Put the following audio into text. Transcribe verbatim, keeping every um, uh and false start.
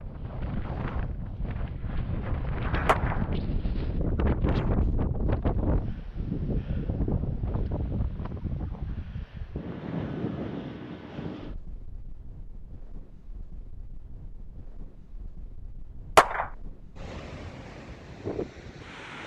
(no speech)